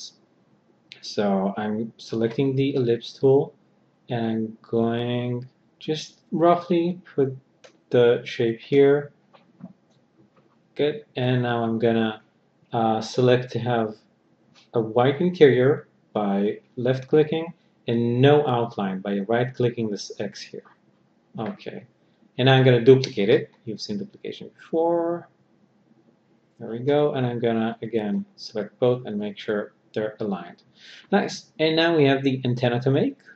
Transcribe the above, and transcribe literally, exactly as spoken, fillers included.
So I'm selecting the ellipse tool and I'm going just roughly put the shape here. Good. And now I'm gonna uh, select to have a white interior by left clicking and no outline by right clicking this X here. Okay. And I'm gonna duplicate it. You've seen duplication before. There we go. And I'm gonna again select both and make sure they're aligned. Nice. And now we have the antenna to make.